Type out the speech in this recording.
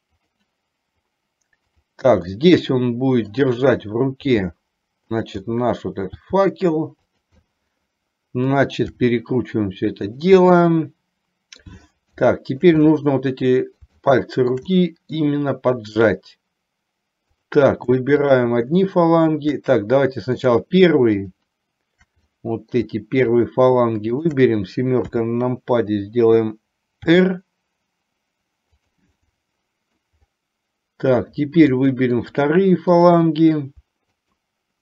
Так, здесь он будет держать в руке, значит, наш вот этот факел. Значит, перекручиваем все это дело. Так, теперь нужно вот эти пальцы руки именно поджать. Так, выбираем одни фаланги. Так, давайте сначала первые. Вот эти первые фаланги выберем. Семерка на нампаде сделаем R. Так, теперь выберем вторые фаланги.